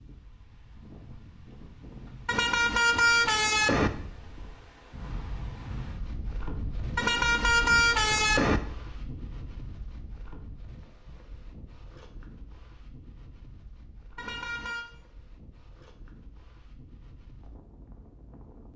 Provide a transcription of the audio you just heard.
(no speech)